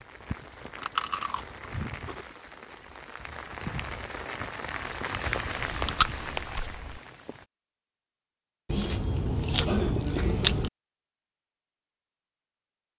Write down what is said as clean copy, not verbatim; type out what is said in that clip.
(no speech)